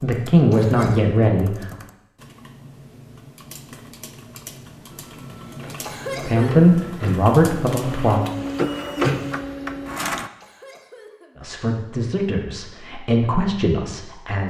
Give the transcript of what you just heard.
The king was not yet ready. Hampton and Robert of Artois. Us for deserters and question us as